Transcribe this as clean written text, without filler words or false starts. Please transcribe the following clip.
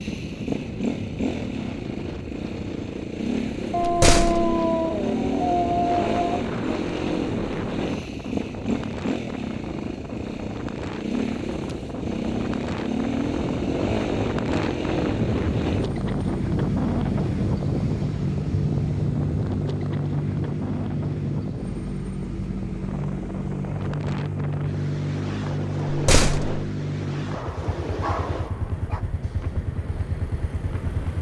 (no speech)